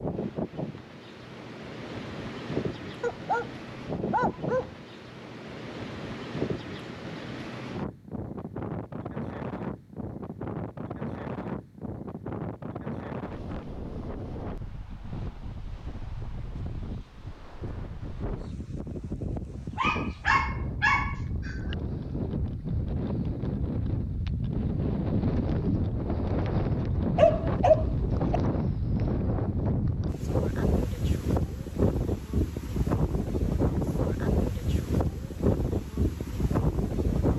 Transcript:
(no speech)